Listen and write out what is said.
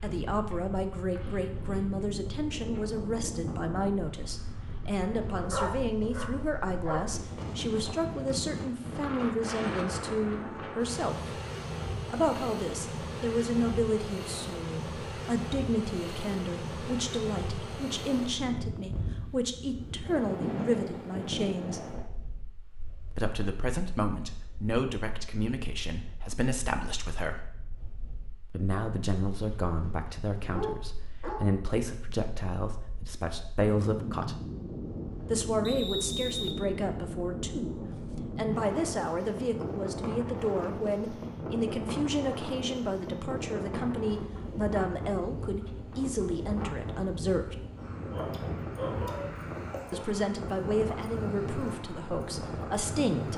At the opera, my great-great-grandmother's attention was arrested by my notice, and upon surveying me through her eyeglass, she was struck with a certain family resemblance to herself. About all this, there was a nobility of soul, a dignity of candor, which delighted, which enchanted me, which eternally riveted my chains. But up to the present moment, no direct communication has been established with her. But now the generals are gone back to their counters, and in place of projectiles, they dispatched bales of cotton. The soiree would scarcely break up before 2, and by this hour the vehicle was to be at the door when, in the confusion occasioned by the departure of the company, Madame L. could easily enter it unobserved. It was presented by way of adding a reproof to the hoax, a sting to